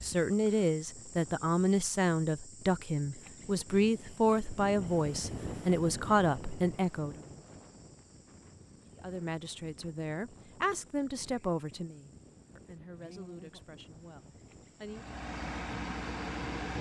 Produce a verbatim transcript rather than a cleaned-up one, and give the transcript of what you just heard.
Certain it is that the ominous sound of "duck him" was breathed forth by a voice, and it was caught up and echoed. The other magistrates are there. Ask them to step over to me. And her resolute expression, well, I need...